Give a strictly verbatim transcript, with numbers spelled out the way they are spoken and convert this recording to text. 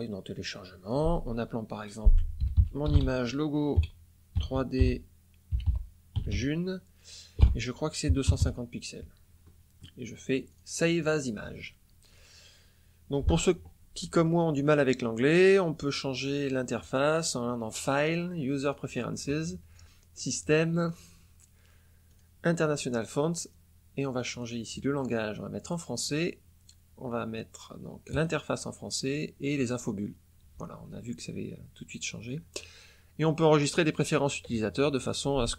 dans téléchargement, en appelant par exemple mon image logo trois D June, et je crois que c'est deux cent cinquante pixels. Et je fais Save as Image. Donc pour ceux qui comme moi ont du mal avec l'anglais, on peut changer l'interface en allant dans File, User Preferences, Système, International Fonts, et on va changer ici le langage, on va mettre en français, on va mettre donc l'interface en français et les infobulles. Voilà, on a vu que ça avait tout de suite changé. Et on peut enregistrer des préférences utilisateurs de façon à ce